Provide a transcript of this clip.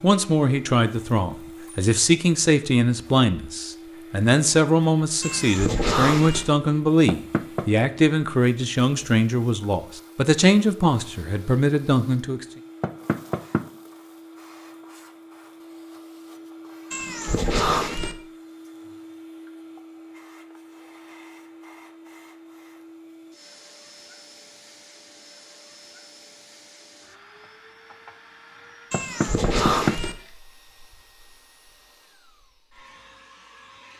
Once more he tried the throne, as if seeking safety in his blindness, and then several moments succeeded, during which Duncan believed the active and courageous young stranger was lost. But the change of posture had permitted Duncan to exchange.